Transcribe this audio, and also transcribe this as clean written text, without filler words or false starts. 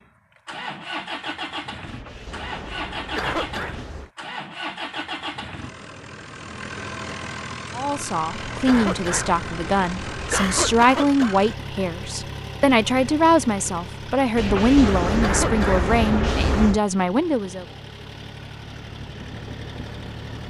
All saw, clinging to the stock of the gun, some straggling white hairs. Then I tried to rouse myself, but I heard the wind blowing, a sprinkle of rain, and as my window was open,